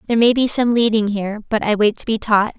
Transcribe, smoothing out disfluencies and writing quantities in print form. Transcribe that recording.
There may be some leading here, but I wait to be taught.